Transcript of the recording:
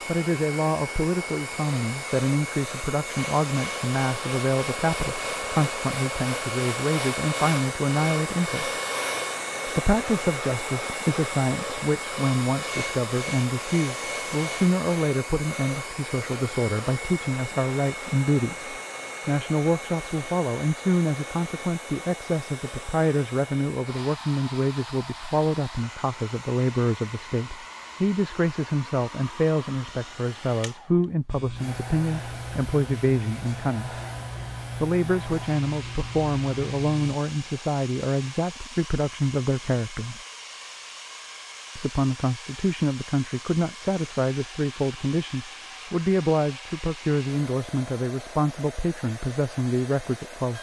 but it is a law of political economy that an increase of production augments the mass of available capital, consequently tends to raise wages, and finally to annihilate interest. The practice of justice is a science which, when once discovered and diffused, will sooner or later put an end to social disorder by teaching us our rights and duties. National workshops will follow, and soon, as a consequence, the excess of the proprietor's revenue over the workingmen's wages will be swallowed up in the coffers of the laborers of the state. He disgraces himself and fails in respect for his fellows, who, in publishing his opinion, employs evasion and cunning. The labors which animals perform, whether alone or in society, are exact reproductions of their characters. Upon the constitution of the country could not satisfy this threefold condition, would be obliged to procure the endorsement of a responsible patron possessing the requisite qualifications.